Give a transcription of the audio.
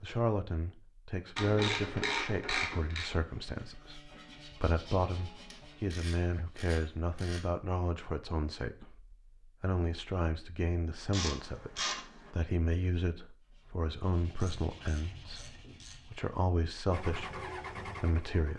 The charlatan takes very different shapes according to circumstances, but at bottom he is a man who cares nothing about knowledge for its own sake, and only strives to gain the semblance of it, that he may use it for his own personal ends, which are always selfish and material.